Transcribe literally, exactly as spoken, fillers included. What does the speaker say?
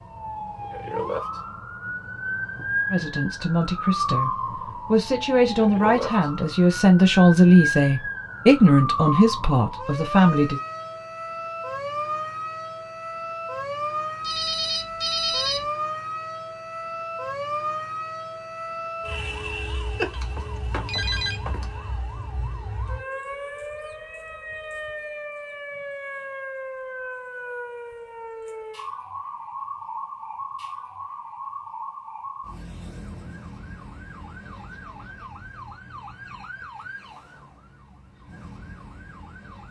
Your left. Residence to Monte Cristo was situated on the right hand as you ascend the Champs-Élysées. Ignorant on his part of the family de